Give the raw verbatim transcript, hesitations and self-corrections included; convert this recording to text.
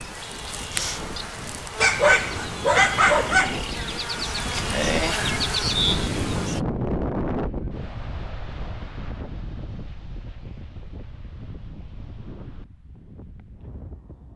(no speech)